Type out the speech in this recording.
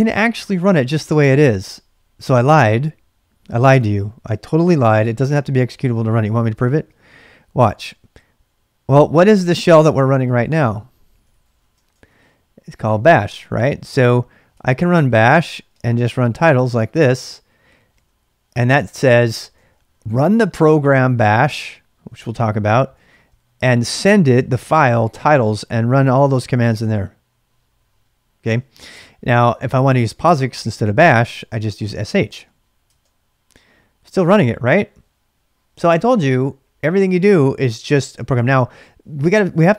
can actually run it just the way it is. So I lied. I lied to you. I totally lied. It doesn't have to be executable to run it. You want me to prove it? Watch. Well, what is the shell that we're running right now? It's called bash, right? So I can run bash and just run titles like this. And that says, run the program bash, which we'll talk about, and send it the file titles and run all those commands in there. Okay. Now, if I want to use POSIX instead of bash, I just use sh. Still running it, right? So I told you everything you do is just a program. Now we have